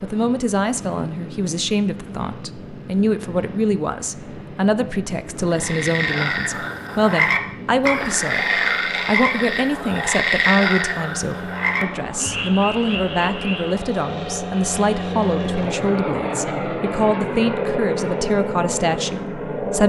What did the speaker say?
But the moment his eyes fell on her, he was ashamed of the thought, and knew it for what it really was, another pretext to lessen his own delinquency. Well then, I won't be sorry. I won't regret anything except that our good time's over. Her dress, the modeling of her back and of her lifted arms, and the slight hollow between her shoulder blades, recalled the faint curves of a terracotta statue.